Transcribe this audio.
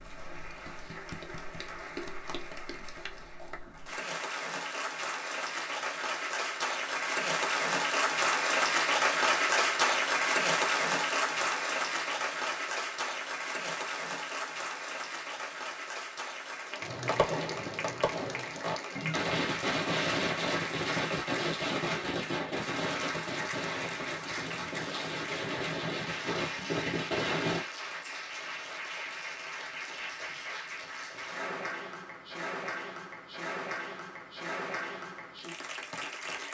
(no speech)